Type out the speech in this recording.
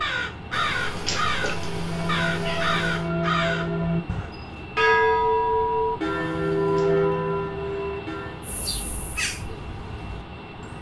(no speech)